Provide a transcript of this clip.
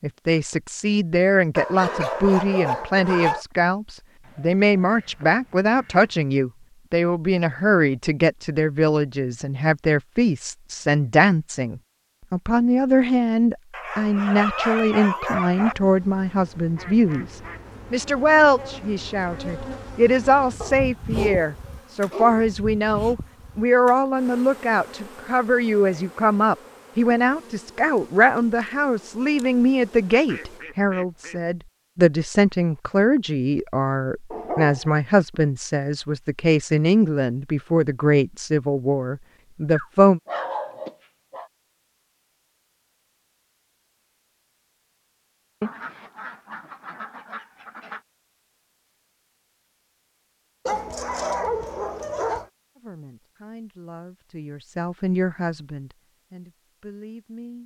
If they succeed there and get lots of booty and plenty of scalps, they may march back without touching you. They will be in a hurry to get to their villages and have their feasts and dancing. Upon the other hand, I naturally incline toward my husband's views. "Mr. Welch," he shouted, "it is all safe here. So far as we know, we are all on the lookout to cover you as you come up." "He went out to scout round the house, leaving me at the gate," Harold said. The dissenting clergy are, as my husband says was the case in England before the Great Civil War, the government. Kind love to yourself and your husband, and believe me,